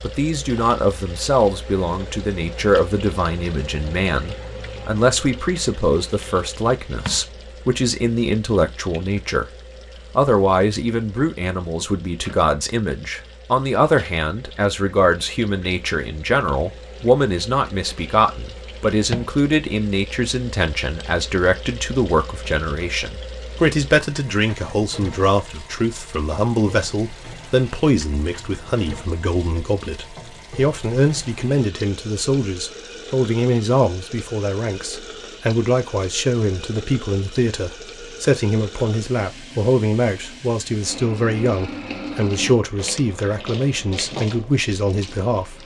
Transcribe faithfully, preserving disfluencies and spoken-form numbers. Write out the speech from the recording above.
but these do not of themselves belong to the nature of the divine image in man, unless we presuppose the first likeness, which is in the intellectual nature. Otherwise, even brute animals would be to God's image. On the other hand, as regards human nature in general, woman is not misbegotten, but is included in nature's intention as directed to the work of generation. For it is better to drink a wholesome draught of truth from the humble vessel than poison mixed with honey from a golden goblet. He often earnestly commended him to the soldiers, holding him in his arms before their ranks, and would likewise show him to the people in the theatre, setting him upon his lap, or holding him out whilst he was still very young, and was sure to receive their acclamations and good wishes on his behalf.